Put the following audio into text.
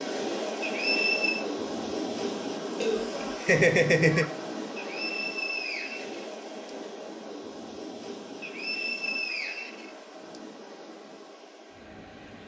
(no speech)